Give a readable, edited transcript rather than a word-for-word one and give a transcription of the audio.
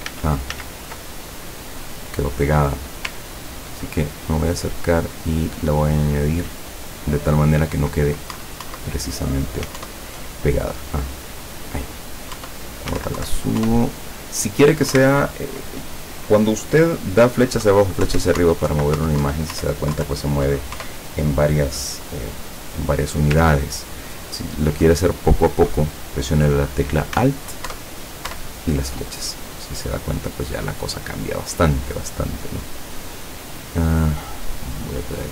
quedó pegada, así que me voy a acercar y la voy a añadir de tal manera que no quede precisamente pegada. Ahí. Ahora la subo. Si quiere que sea cuando usted da flecha hacia abajo, flecha hacia arriba para mover una imagen, si se da cuenta, pues se mueve en varias unidades. Si lo quiere hacer poco a poco, presione la tecla Alt y las flechas. Si se da cuenta, pues ya la cosa cambia bastante, ¿no? Voy a traer